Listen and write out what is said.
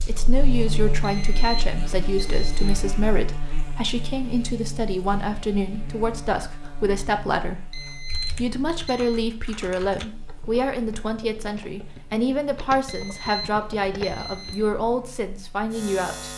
"It's no use your trying to catch him," said Eustace to Mrs. Merritt, as she came into the study one afternoon towards dusk with a step-ladder. "You'd much better leave Peter alone. We are in the 20th century, and even the parsons have dropped the idea of your old sins finding you out.